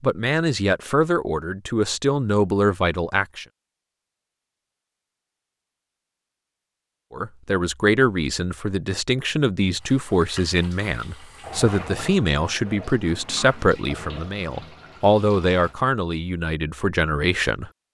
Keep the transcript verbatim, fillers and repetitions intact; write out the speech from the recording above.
but man is yet further ordered to a still nobler vital action. There was greater reason for the distinction of these two forces in man, so that the female should be produced separately from the male, although they are carnally united for generation.